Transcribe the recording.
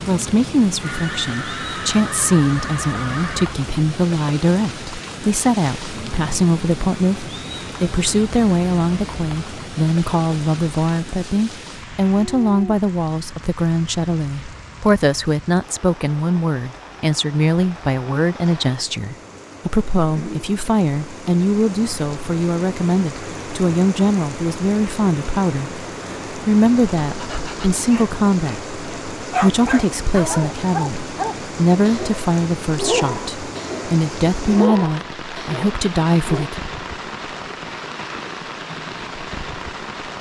Whilst making this reflection, chance seemed, as it were, to give him the lie direct. They set out, passing over the Pont Neuf. They pursued their way along the quay, then called l'Abreuvoir-Pepin, and went along by the walls of the Grand Châtelet. Porthos, who had not spoken one word, answered merely by a word and a gesture. Apropos, if you fire, and you will do so, for you are recommended to a young general who is very fond of powder, remember that, in single combat, which often takes place in the cavalry, never to fire the first shot, and if death be my lot, I hope to die for the